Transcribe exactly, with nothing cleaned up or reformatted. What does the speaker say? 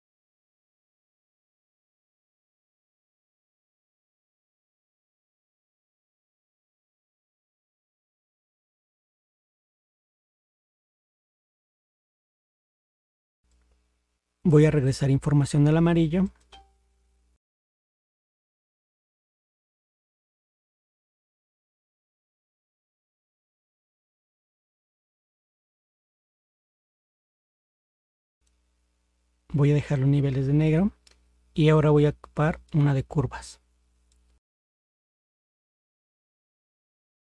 Voy a regresar información al amarillo. Voy a dejar los niveles de negro y ahora voy a ocupar una de curvas.